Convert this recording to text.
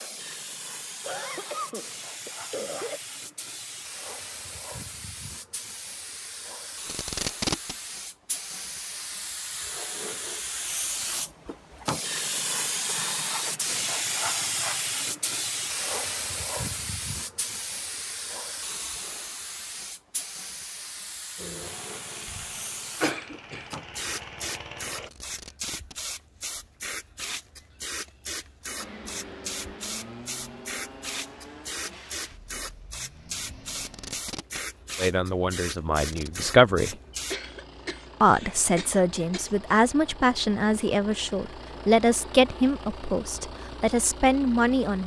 On the wonders of my new discovery. "Odd," said Sir James with as much passion as he ever showed. "Let us get him a post. Let us spend money on